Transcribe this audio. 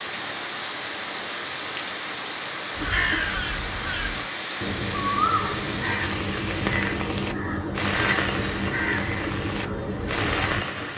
(no speech)